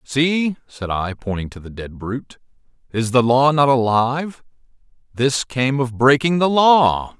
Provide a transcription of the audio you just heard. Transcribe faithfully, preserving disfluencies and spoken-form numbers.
"See," said I, pointing to the dead brute, "is the law not alive? This came of breaking the law."